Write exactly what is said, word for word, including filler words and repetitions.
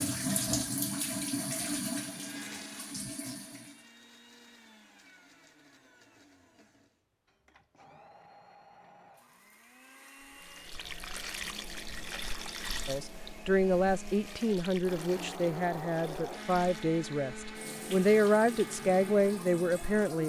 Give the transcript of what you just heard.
During the last eighteen hundred of which they had had but five days' rest. When they arrived at Skagway, they were apparently